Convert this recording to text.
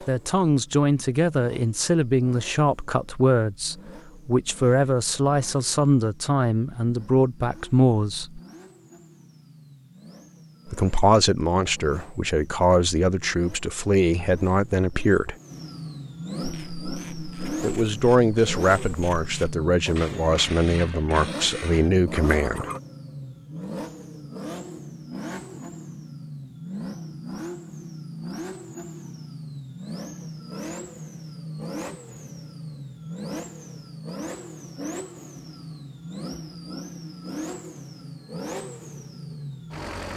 Their tongues join together in syllabing the sharp-cut words, which forever slice asunder time and the broad-backed moors. The composite monster, which had caused the other troops to flee, had not then appeared. It was during this rapid march that the regiment lost many of the marks of a new command.